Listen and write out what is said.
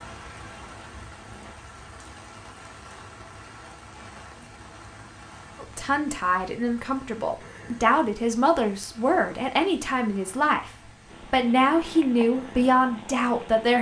Tongue-tied and uncomfortable, doubted his mother's word at any time in his life. But now he knew beyond doubt that there